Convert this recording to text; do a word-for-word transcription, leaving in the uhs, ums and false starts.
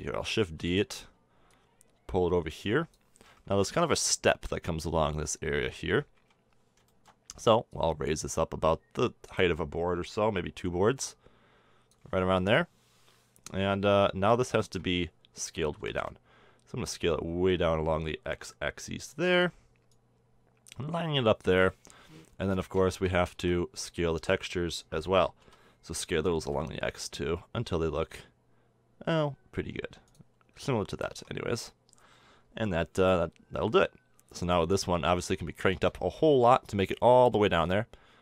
Here, I'll shift D it, pull it over here. Now there's kind of a step that comes along this area here. So I'll raise this up about the height of a board or so, maybe two boards, right around there. And uh, now this has to be scaled way down. So I'm going to scale it way down along the x-axis there, lining it up there. And then of course we have to scale the textures as well. So scale those along the X too until they look, oh, pretty good. Similar to that anyways. And that, uh, that, that'll do it. So now this one obviously can be cranked up a whole lot to make it all the way down there.